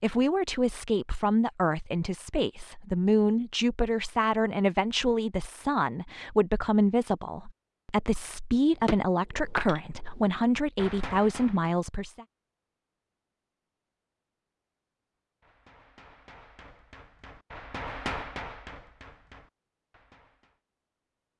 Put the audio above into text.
If we were to escape from the Earth into space, the Moon, Jupiter, Saturn, and eventually the Sun would become invisible. At the speed of an electric current, 180,000 miles per second.